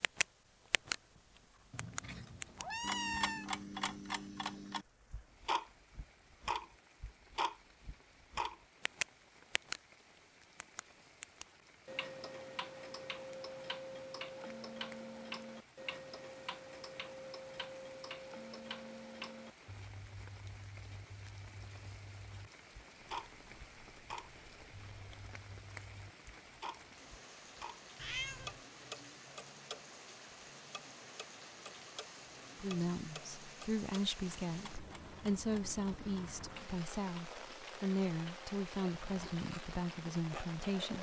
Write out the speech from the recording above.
Through mountains, through Ashby's Gap, and so southeast by south, and there till we found the president at the back of his own plantation.